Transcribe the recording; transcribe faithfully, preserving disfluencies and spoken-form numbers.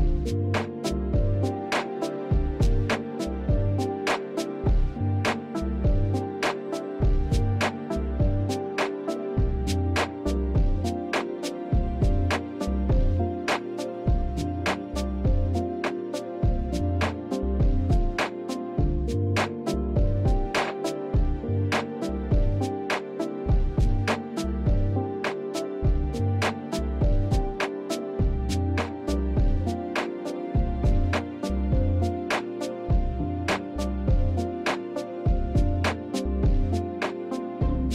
(no speech)